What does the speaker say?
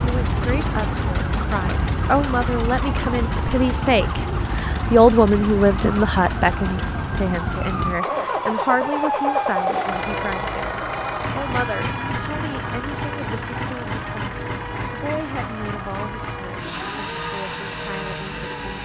He went straight up to her and cried, "Oh, mother, let me come in for pity's sake." The old woman who lived in the hut beckoned to him to enter, and hardly was he inside when he cried again, "Oh, mother, can you tell me anything of the sister and the son?" The boy had need of all his courage to speak, so as to retire into the greenstone.